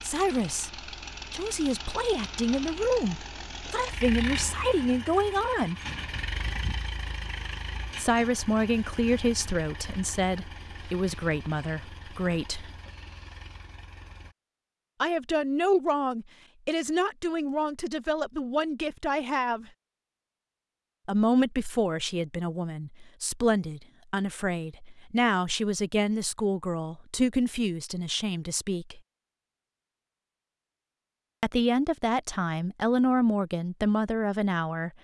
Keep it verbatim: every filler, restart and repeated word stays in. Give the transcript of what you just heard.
Cyrus, Josie is play acting in the room, laughing and reciting and going on. Cyrus Morgan cleared his throat and said, "It was great, Mother, great." I have done no wrong. It is not doing wrong to develop the one gift I have. A moment before she had been a woman, splendid, unafraid. Now she was again the schoolgirl, too confused and ashamed to speak. At the end of that time, Eleanor Morgan, the mother of an hour,